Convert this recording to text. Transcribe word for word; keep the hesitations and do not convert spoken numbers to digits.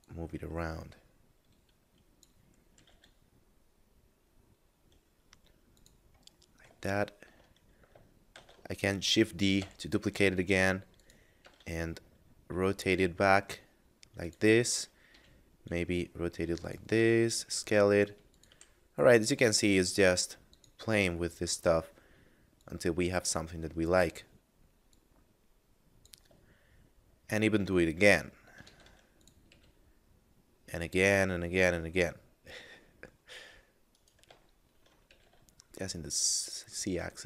move it around. Like that. I can shift D to duplicate it again and rotate it back like this. Maybe rotate it like this, scale it. Alright, as you can see, it's just playing with this stuff until we have something that we like. And even do it again. And again and again and again. Just in the C axis.